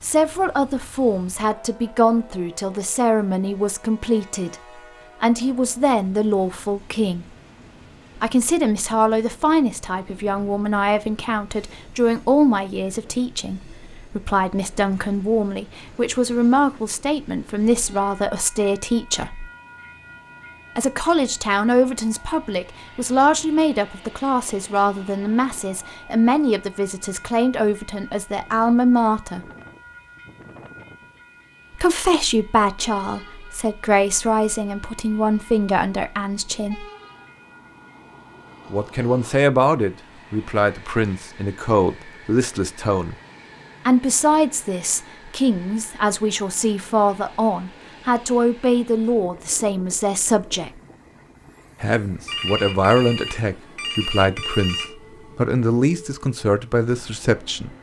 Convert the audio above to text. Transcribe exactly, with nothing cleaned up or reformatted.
Several other forms had to be gone through till the ceremony was completed, and he was then the lawful king. I consider Miss Harlowe the finest type of young woman I have encountered during all my years of teaching, replied Miss Duncan warmly, which was a remarkable statement from this rather austere teacher. As a college town, Overton's public was largely made up of the classes rather than the masses, and many of the visitors claimed Overton as their alma mater. "Confess, you bad child," said Grace, rising and putting one finger under Anne's chin. "What can one say about it?" replied the prince in a cold, listless tone. And besides this, kings, as we shall see farther on, had to obey the law the same as their subject. "Heavens, what a violent attack," replied the prince, not in the least disconcerted by this reception.